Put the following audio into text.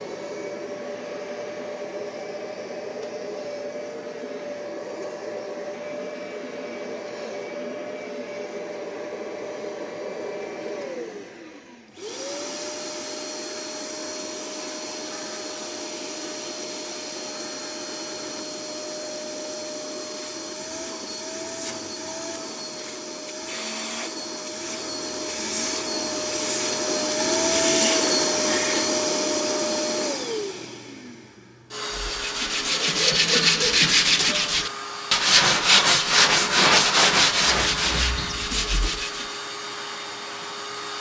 (no speech)